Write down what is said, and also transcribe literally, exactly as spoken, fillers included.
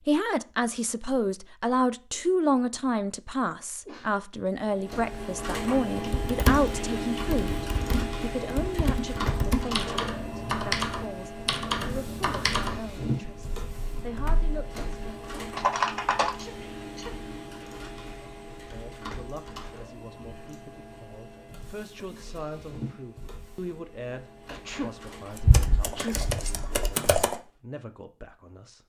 He had, as he supposed, allowed too long a time to pass after an early breakfast that morning without taking food. He could only attribute the fainting to that cause. They were full of their own interests. They hardly looked at us. Reluctant as he was more frequently called, first showed signs of improvement. He would add, apostrophizing the never got back on us.